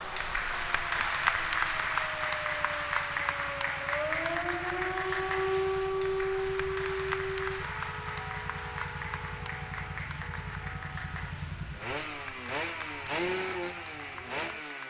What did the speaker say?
(no speech)